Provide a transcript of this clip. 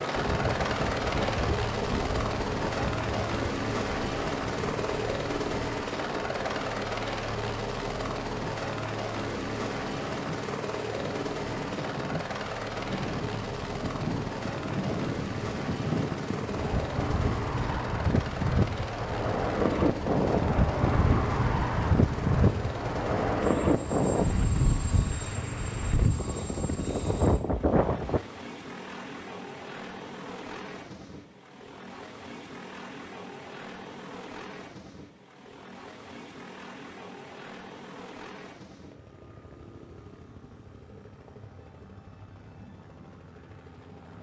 (no speech)